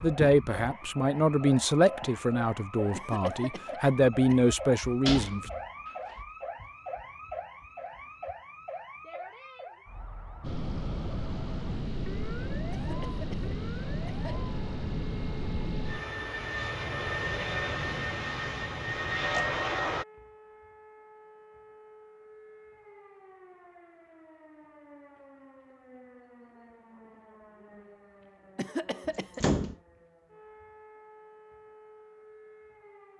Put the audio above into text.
The day, perhaps, might not have been selected for an out-of-doors party had there been no special reason.